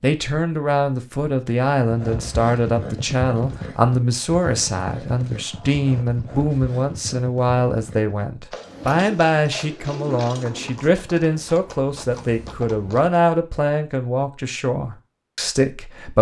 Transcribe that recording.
They turned around the foot of the island and started up the channel on the Missouri side, under steam and booming once in a while as they went. By and by she'd come along, and she drifted in so close that they could have run out a plank and walked ashore. Stick, but